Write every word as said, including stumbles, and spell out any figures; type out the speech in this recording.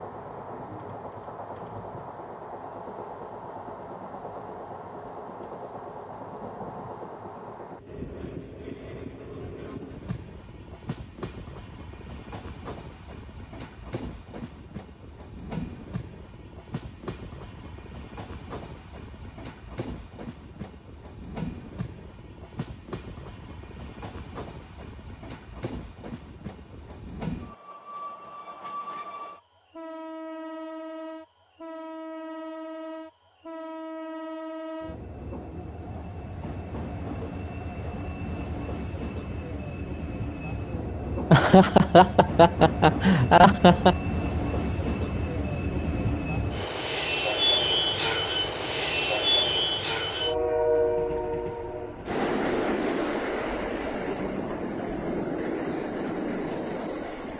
(no speech)